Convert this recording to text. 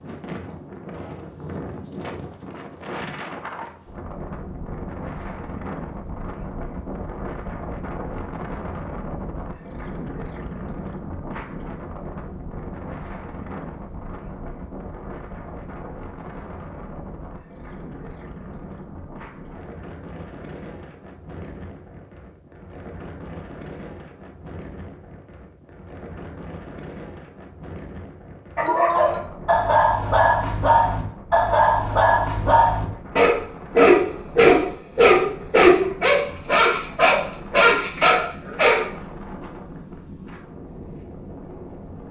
(no speech)